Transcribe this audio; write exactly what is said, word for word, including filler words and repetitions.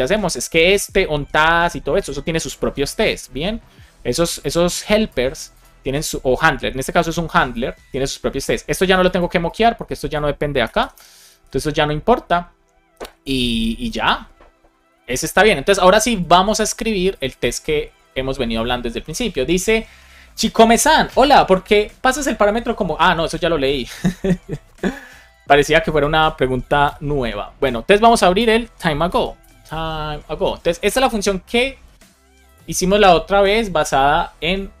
hacemos es que este OnTask y todo eso, eso tiene sus propios tests, ¿bien? Esos, esos helpers tienen su, o handler, en este caso es un handler, tiene sus propios tests. Esto ya no lo tengo que moquear porque esto ya no depende de acá. Entonces eso ya no importa. Y, y ya. Ese está bien. Entonces ahora sí vamos a escribir el test que hemos venido hablando desde el principio. Dice Chikome-san, hola, ¿por qué pasas el parámetro como...? Ah, no, eso ya lo leí. Parecía que fuera una pregunta nueva. Bueno, entonces vamos a abrir el time ago. Time ago. Entonces esta es la función que hicimos la otra vez basada en